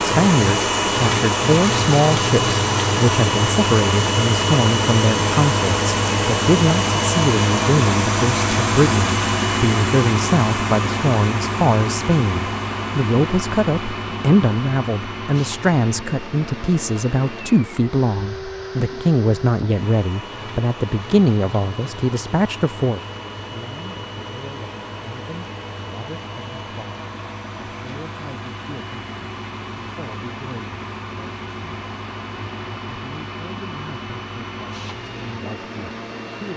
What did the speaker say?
Spaniards captured 4 small ships, which had been separated in the storm from their consorts, but did not succeed in regaining the coast of Britain, being driven south by the storm as far as Spain. The rope was cut up and unraveled, and the strands cut into pieces about 2 feet long. The king was not yet ready, but at the beginning of August he dispatched a force, commanded by the Earl of Hambden and Robert of Buccleuch, with 4 highly field pieces, to fall before him and charge the French. But when he called them out by Cape Barnes and White Heath, 2 of